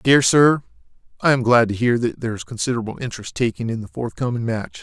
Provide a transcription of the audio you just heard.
Dear sir, I am glad to hear that there is considerable interest taken in the forthcoming match.